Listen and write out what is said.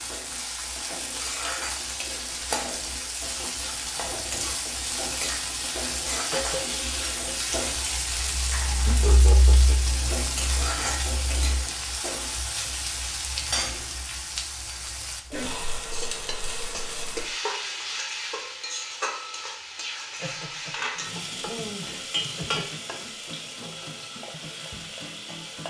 (no speech)